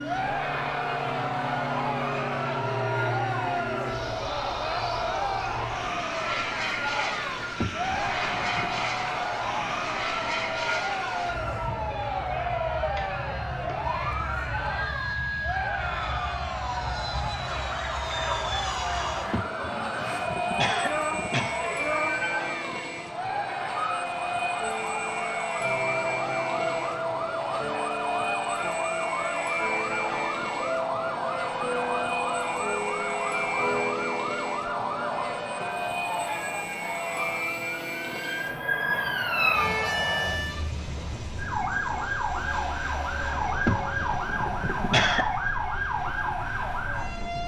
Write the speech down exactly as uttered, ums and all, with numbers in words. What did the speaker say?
(no speech)